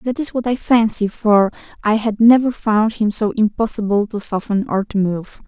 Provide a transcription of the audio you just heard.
That is what I fancy, for I had never found him so impossible to soften or to move.